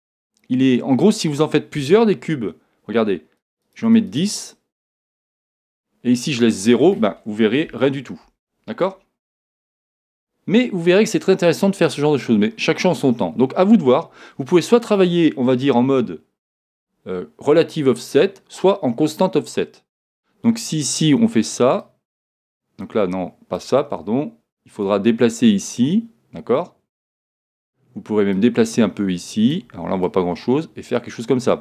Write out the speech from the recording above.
En gros, si vous en faites plusieurs des cubes, regardez, je vais en mettre 10. Et ici, je laisse 0, vous verrez rien du tout. D'accord? Mais vous verrez que c'est très intéressant de faire ce genre de choses. Mais chaque chose en son temps. Donc, à vous de voir. Vous pouvez soit travailler, on va dire, en mode relative offset, soit en constant offset. Donc, si ici, on fait ça. Donc là, non, pas ça, pardon. Il faudra déplacer ici. D'accord? Vous pourrez même déplacer un peu ici. Alors là, on ne voit pas grand-chose. Et faire quelque chose comme ça.